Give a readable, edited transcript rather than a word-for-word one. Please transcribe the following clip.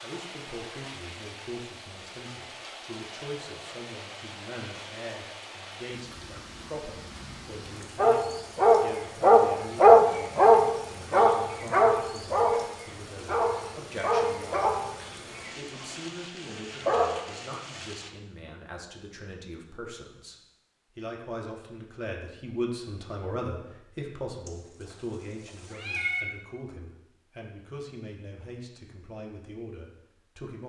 Those people with more cautious and attentive to the choice of someone whose manner, air, and gait is proper for the It would seem that the image of God does not exist in man as to the Trinity of persons. He likewise often declared that he would some time or other, if possible, restore the ancient government and recall him, and because he made no haste to comply with the order, took him